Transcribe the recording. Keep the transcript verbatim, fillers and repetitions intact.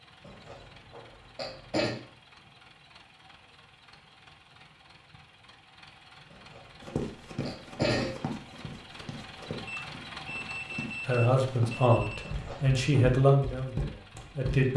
Her husband's aunt, and she had lung down there that did